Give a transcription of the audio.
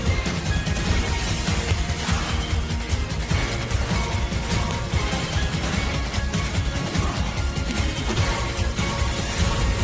(no speech)